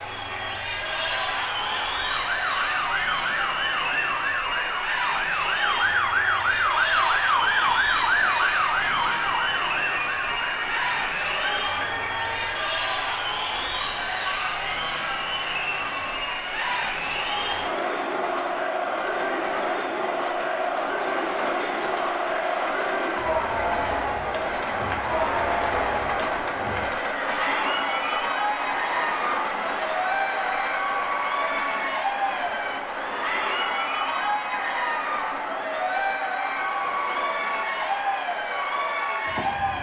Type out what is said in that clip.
(no speech)